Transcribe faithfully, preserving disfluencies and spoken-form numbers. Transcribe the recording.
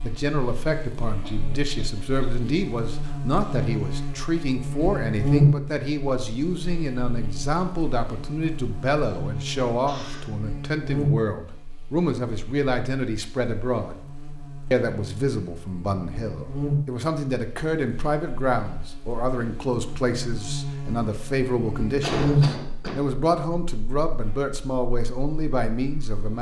The general effect upon judicious observers indeed was not that he was treating for anything, but that he was using an unexampled opportunity to bellow and show off to an attentive world. Rumors of his real identity spread abroad. That was visible from Bun Hill. It was something that occurred in private grounds or other enclosed places and under favorable conditions. It was brought home to Grubb and Bert Smallways only by means of the